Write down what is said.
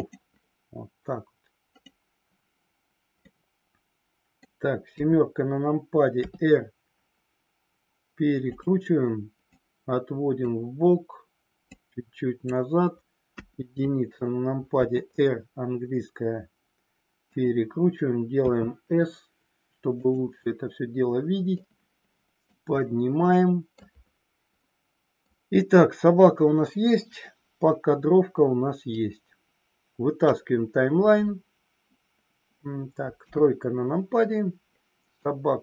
Вот так вот. Так, семерка на нампаде R. Перекручиваем. Отводим в бок. Чуть-чуть назад. Единица на нампаде R английская. Перекручиваем. Делаем S. Чтобы лучше это все дело видеть. Поднимаем. Итак, собака у нас есть. Покадровка у нас есть. Вытаскиваем таймлайн. Так, тройка на нампаде. Собака